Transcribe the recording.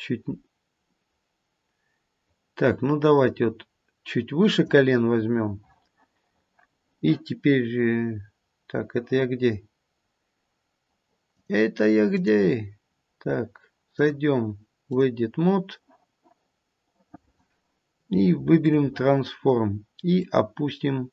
чуть... Так, ну давайте вот чуть выше колен возьмем. И теперь... Так, это я где? Это я где? Так, зайдем в Edit Mode. И выберем Transform. И опустим